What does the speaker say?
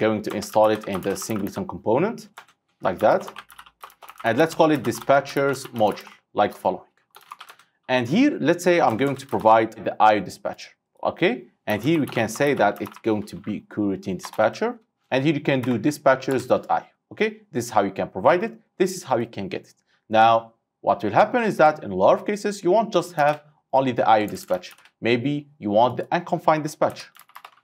going to install it in the singleton component, like that. And let's call it dispatchers module, like following. And here, let's say I'm going to provide the IO dispatcher, okay? And here we can say that it's going to be coroutine dispatcher. And here you can do dispatchers.io, okay? This is how you can provide it. This is how you can get it. Now, what will happen is that in a lot of cases, you won't just have only the IO dispatcher. Maybe you want the unconfined dispatcher.